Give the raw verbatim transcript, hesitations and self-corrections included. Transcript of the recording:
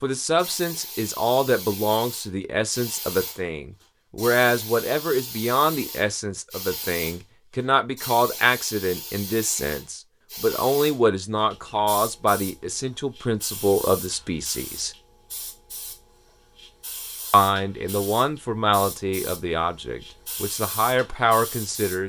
For the substance is all that belongs to the essence of a thing, whereas whatever is beyond the essence of a thing cannot be called accident in this sense, but only what is not caused by the essential principle of the species. Find in the one formality of the object, which the higher power considers